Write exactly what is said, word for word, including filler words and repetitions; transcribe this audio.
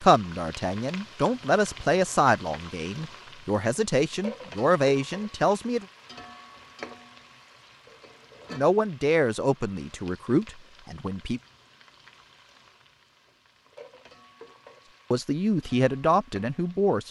Come, D'Artagnan, don't let us play a sidelong game. Your hesitation, your evasion, tells me it... No one dares openly to recruit, and when people... was the youth he had adopted and who bore